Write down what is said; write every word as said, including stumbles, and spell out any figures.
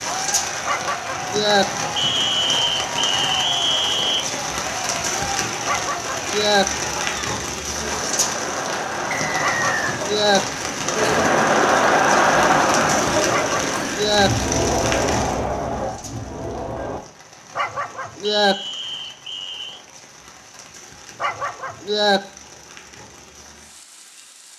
Lihat. Lihat. Lihat. Lihat. Lihat. Lihat.